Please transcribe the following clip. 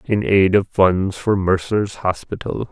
in aid of funds for Mercer's Hospital.